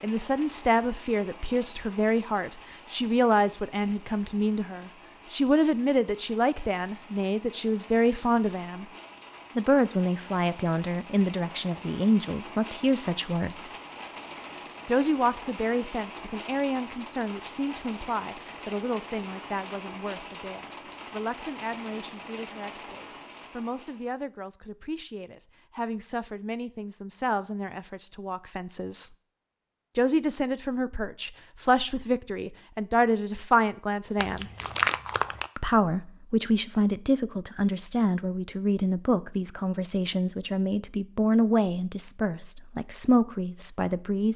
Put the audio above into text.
In the sudden stab of fear that pierced her very heart, she realized what Anne had come to mean to her. She would have admitted that she liked Anne, nay, that she was very fond of Anne. The birds, when they fly up yonder, in the direction of the angels, must hear such words. Josie walked the berry fence with an airy unconcern which seemed to imply that a little thing like that wasn't worth a dare. Reluctant admiration greeted her exploit, for most of the other girls could appreciate it, having suffered many things themselves in their efforts to walk fences. Josie descended from her perch, flushed with victory, and darted a defiant glance at Anne. Power, which we should find it difficult to understand were we to read in a book these conversations which are made to be borne away and dispersed, like smoke wreaths by the breeze